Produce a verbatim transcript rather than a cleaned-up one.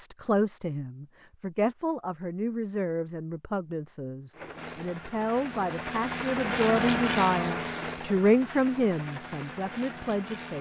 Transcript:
pressed close to him, forgetful of her new reserves and repugnances, and impelled by the passionate, absorbing desire to wring from him some definite pledge of safety.